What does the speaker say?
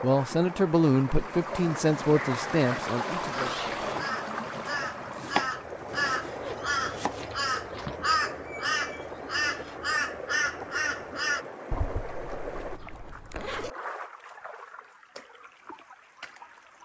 Well, Senator Balloon put 15 cents worth of stamps on each of those.